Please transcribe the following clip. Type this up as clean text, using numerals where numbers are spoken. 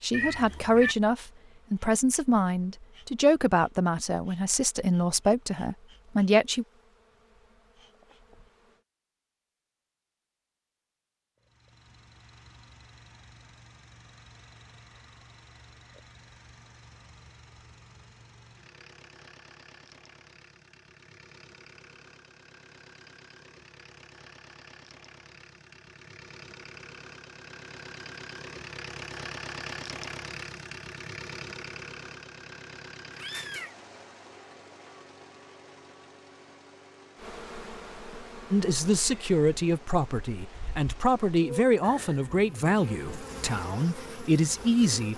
She had had courage enough and presence of mind to joke about the matter when her sister-in-law spoke to her, and yet she is the security of property, and property very often of great value. Town, it is easy